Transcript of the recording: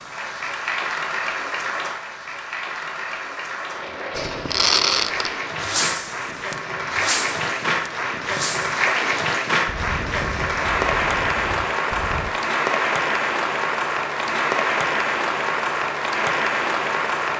(no speech)